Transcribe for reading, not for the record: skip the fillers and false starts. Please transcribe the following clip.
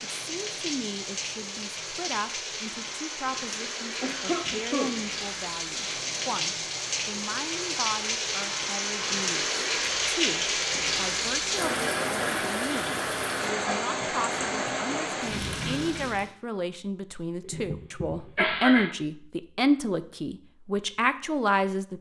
It seems to me it should be split up into two propositions of very unequal value. 1. The mind and body are heterogeneous. 2. By virtue of their heterogeneity, it is not possible to understand any direct relation between the two. The energy, the entelechy, which actualizes the